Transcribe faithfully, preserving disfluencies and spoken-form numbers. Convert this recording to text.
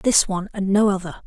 this one and no other.